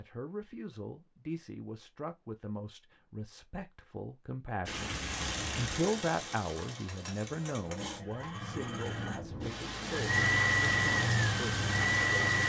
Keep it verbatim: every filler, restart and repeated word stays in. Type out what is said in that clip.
At her refusal DC was struck with the most respectful compassion. Until that hour he had never known one single pacific expression of response to her.